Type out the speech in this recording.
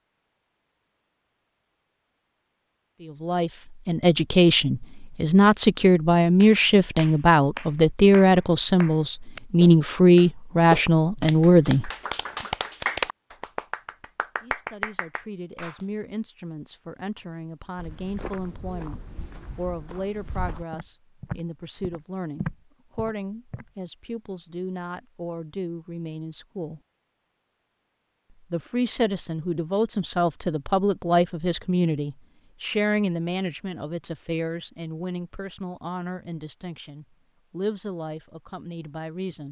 of life and education is not secured by a mere shifting about of the theoretical symbols meaning free, rational, and worthy. These studies are treated as mere instruments for entering upon a gainful employment or of later progress in the pursuit of learning, according as pupils do not or do remain in school. The free citizen who devotes himself to the public life of his community, sharing in the management of its affairs and winning personal honor and distinction, lives a life accompanied by reason.